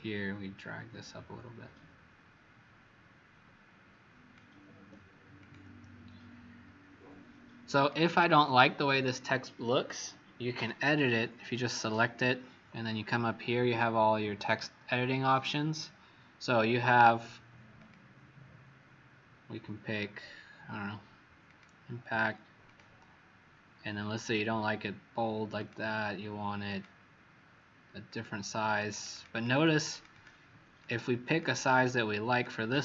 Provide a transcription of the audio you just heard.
Here we drag this up a little bit. So if I don't like the way this text looks, you can edit it if you just select it, and then you come up here, you have all your text editing options. So you have, we can pick, I don't know, impact, and then let's say you don't like it bold like that, you want it a different size. But notice if we pick a size that we like for this